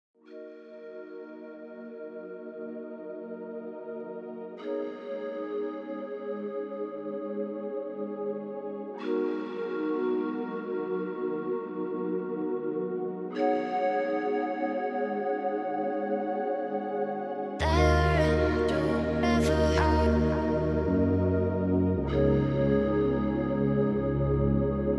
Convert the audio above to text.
(no speech)